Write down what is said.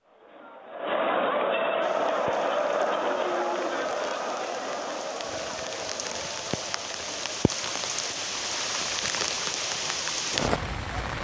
(no speech)